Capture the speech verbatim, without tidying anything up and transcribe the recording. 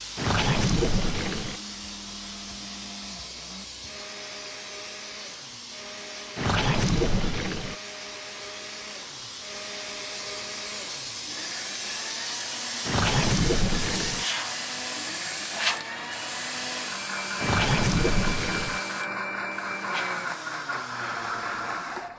(no speech)